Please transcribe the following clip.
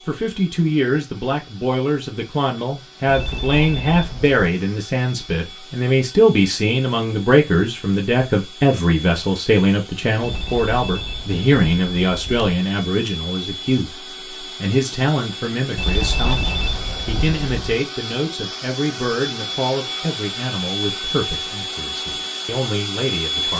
For 52 years the black boilers of the Clonmel have lain half buried in the sandspit, and they may still be seen among the breakers from the deck of every vessel sailing up the channel to Port Albert. The hearing of the Australian aboriginal is acute, and his talent for mimicry astonishing. He can imitate the notes of every bird and the call of every animal with perfect accuracy. The only lady of the party